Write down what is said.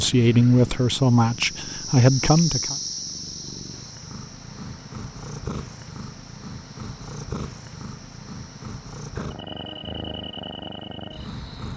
associating with her so much. I had come to